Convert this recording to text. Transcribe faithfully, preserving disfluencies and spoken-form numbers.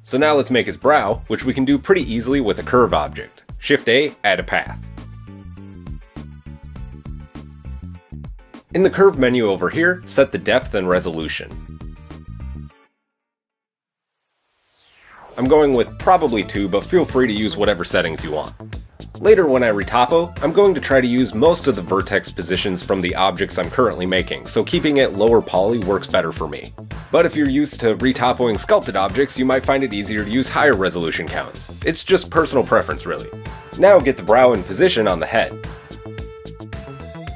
So now let's make his brow, which we can do pretty easily with a curve object. Shift A, add a path. In the curve menu over here, set the depth and resolution. I'm going with probably two, but feel free to use whatever settings you want. Later when I retopo, I'm going to try to use most of the vertex positions from the objects I'm currently making, so keeping it lower poly works better for me. But if you're used to retopoing sculpted objects, you might find it easier to use higher resolution counts. It's just personal preference really. Now get the brow in position on the head.